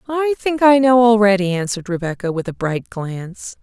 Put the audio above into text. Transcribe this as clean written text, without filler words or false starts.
"I think I know already," answered Rebecca with a bright glance.